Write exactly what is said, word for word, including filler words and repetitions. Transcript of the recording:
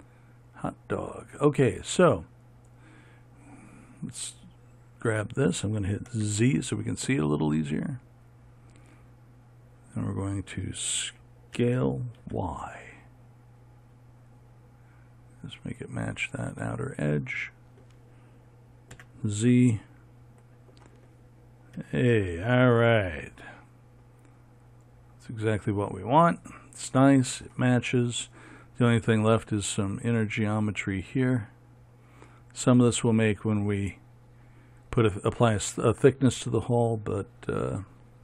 Hot dog. Okay, so let's grab this. I'm going to hit Z so we can see it a little easier. And we're going to scale Y. Just make it match that outer edge. Z. Hey, all right. That's exactly what we want. It's nice. It matches. The only thing left is some inner geometry here. Some of this we'll make when we put a, apply a, a thickness to the hull, but uh,